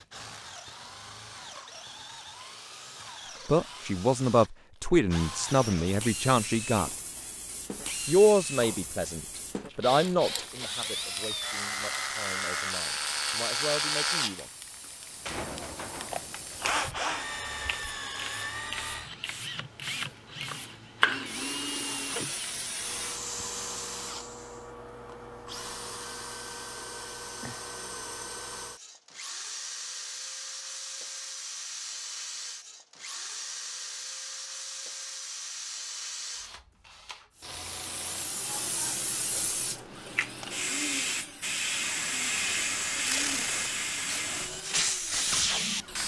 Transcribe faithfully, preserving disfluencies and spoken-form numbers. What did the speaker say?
But she wasn't above twitting and snubbing me every chance she got. Yours may be pleasant, but I'm not in the habit of wasting much time over mine. Might as well be making you one.